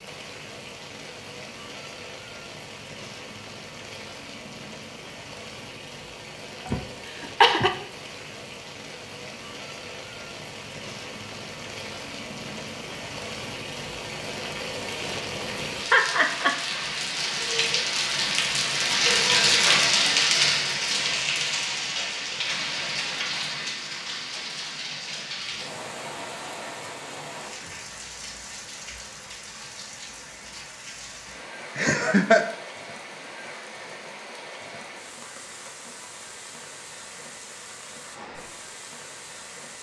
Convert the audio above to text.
(no speech)